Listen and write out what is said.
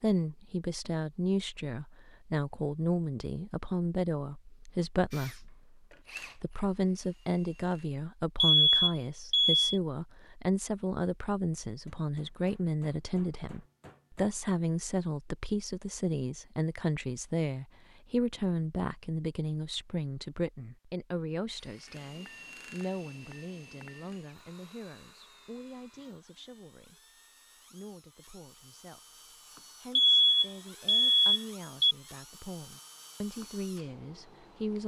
Then he bestowed Neustria, now called Normandy, upon Bedor, his butler, the province of Andigavia upon Caius, his sewer, and several other provinces upon his great men that attended him. Thus having settled the peace of the cities and the countries there, he returned back in the beginning of spring to Britain. In Ariosto's day, no one believed any longer in the heroes or the ideals of chivalry, nor did the poet himself. Hence there is an air of unreality about the poem. 23 years he was